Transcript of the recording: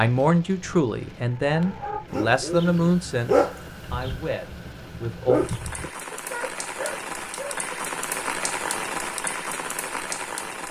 I mourned you truly, and then, less than a moon since, I wed with old...